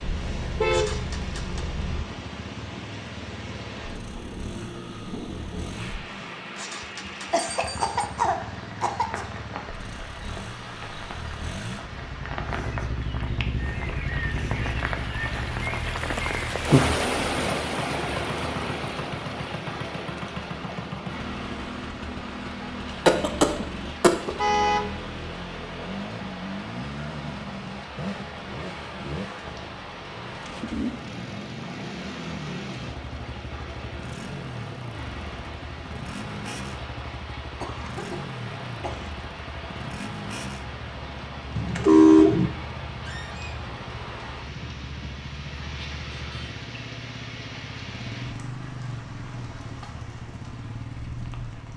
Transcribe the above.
(no speech)